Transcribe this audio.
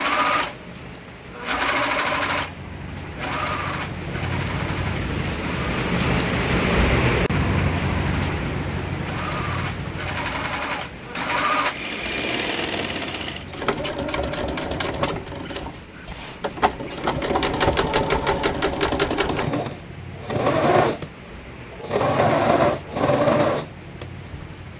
(no speech)